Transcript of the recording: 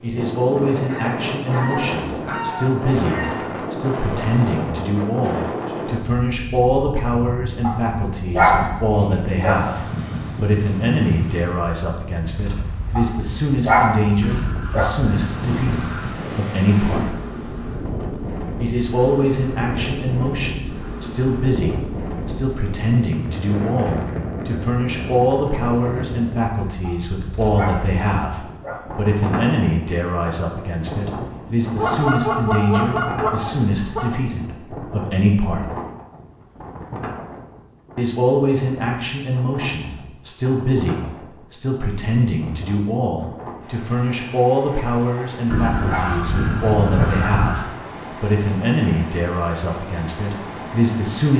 It is always in action and motion, still busy, still pretending to do all, to furnish all the powers and faculties with all that they have. But if an enemy dare rise up against it, it is the soonest in danger, the soonest defeated of any part. It is always in action and motion, still busy, still pretending to do all, to furnish all the powers and faculties with all that they have. But if an enemy dare rise up against it, it is the soonest in danger, the soonest defeated of any part. It is always in action and motion, still busy, still pretending to do all, to furnish all the powers and faculties with all that they have. But if an enemy dare rise up against it, it is the soonest